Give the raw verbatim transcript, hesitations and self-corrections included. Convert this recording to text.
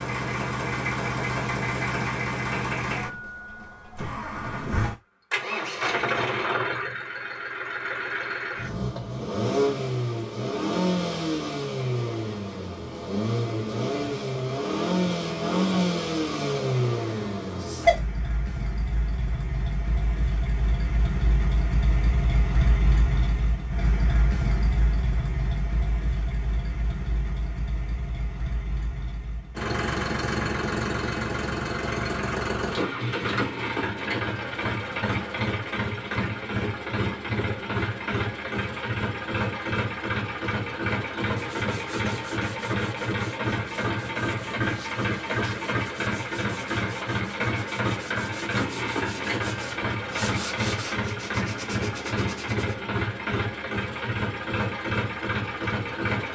(no speech)